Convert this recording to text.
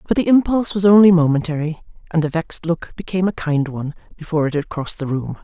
But the impulse was only momentary, and the vexed look became a kind one before it had crossed the room.